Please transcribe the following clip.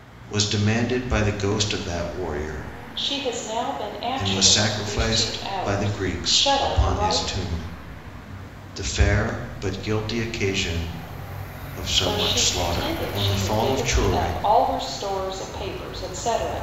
was demanded by the ghost of that warrior, she has now been and was sacrificed by the Greeks upon his tomb. The fair but guilty occasion of so much slaughter. On the fall of Troy, all her stores of papers, etc.,